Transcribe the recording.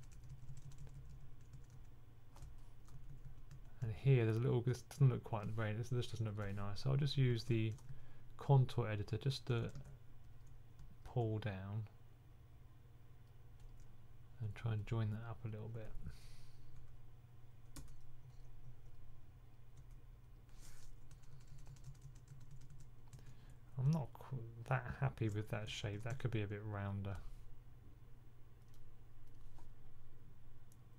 And here there's a little, this doesn't look quite very, this doesn't look very nice, so I'll just use the contour editor just to pull down and try and join that up a little bit. I'm not that happy with that shape, that could be a bit rounder.